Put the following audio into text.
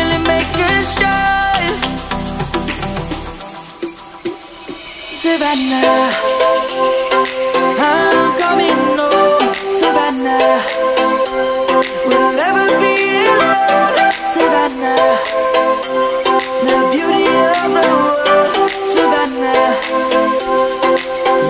really make us try. Savannah, I'm coming home. Savannah, we'll never be alone. Savannah, the beauty of the world. Savannah.